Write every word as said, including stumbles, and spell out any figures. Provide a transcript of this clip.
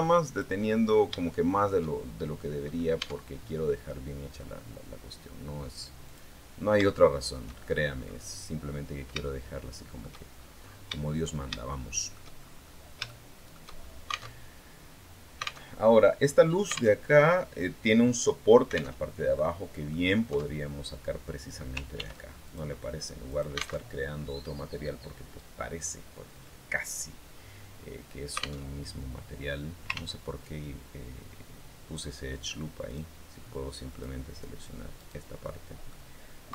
más deteniendo como que más de lo, de lo que debería, porque quiero dejar bien hecha la, la, la cuestión. No es, no hay otra razón, créame, es simplemente que quiero dejarla así como que como Dios manda. Vamos. Ahora, esta luz de acá eh, tiene un soporte en la parte de abajo que bien podríamos sacar precisamente de acá. ¿No le parece? En lugar de estar creando otro material, porque pues parece pues, casi eh, que es un mismo material. No sé por qué eh, puse ese edge loop ahí. Si puedo simplemente seleccionar esta parte.